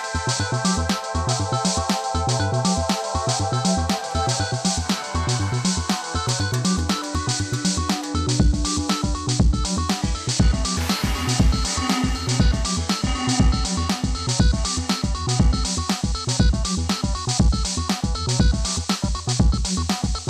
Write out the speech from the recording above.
(no speech)